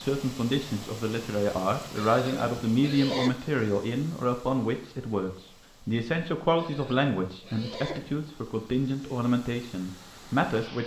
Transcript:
certain conditions of the literary art arising out of the medium or material in or upon which it works. The essential qualities of language and its aptitude for contingent ornamentation, matters which